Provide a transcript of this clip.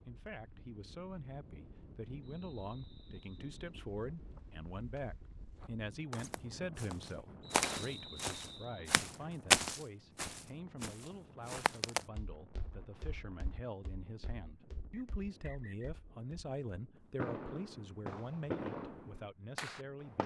In fact, he was so unhappy that he went along, taking 2 steps forward and 1 back. And as he went, he said to himself, great was his surprise to find that the voice came from the little flower-covered bundle that the fisherman held in his hand. "You please tell me if, on this island, there are places where one may eat without necessarily being